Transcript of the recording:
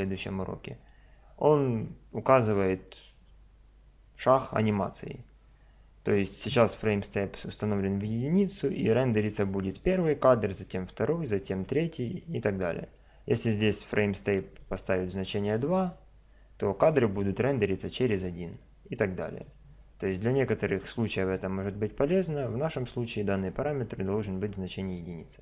следующем уроке. Он указывает шаг анимации. То есть сейчас FrameStep установлен в единицу и рендериться будет первый кадр, затем второй, затем третий и так далее. Если здесь FrameStep поставить значение 2, то кадры будут рендериться через 1 и так далее. То есть для некоторых случаев это может быть полезно, в нашем случае данный параметр должен быть в значении единицы.